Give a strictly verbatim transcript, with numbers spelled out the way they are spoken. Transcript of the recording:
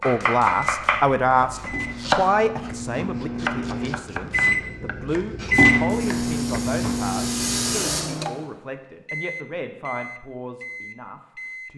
or glass, I would ask why, at the same obliquity incidence, the blue is wholly impinged on those parts, so it's all reflected, and yet the red, fine, pours enough